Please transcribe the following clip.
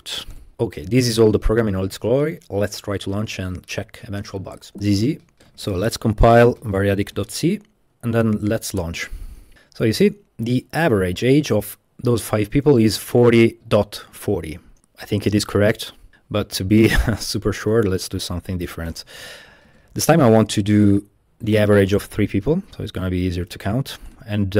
Okay, this is all the program in all its glory. Let's try to launch and check eventual bugs. It's easy. So let's compile variadic.c and then let's launch. So you see, the average age of those 5 people is 40.40. I think it is correct, but to be super sure, let's do something different. This time I want to do the average of 3 people, so it's going to be easier to count. And